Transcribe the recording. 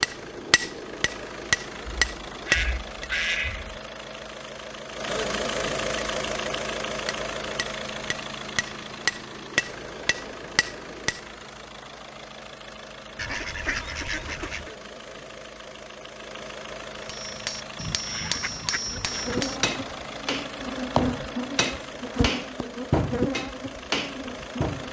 (no speech)